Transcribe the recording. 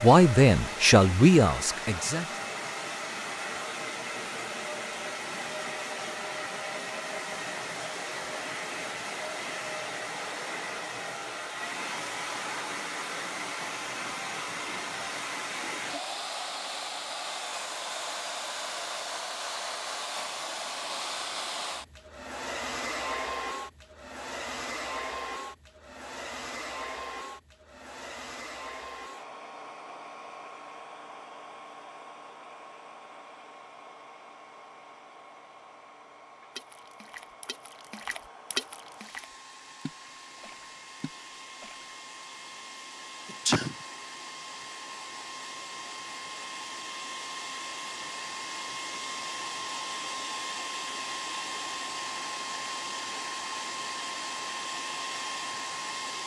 Why then shall we ask exactly?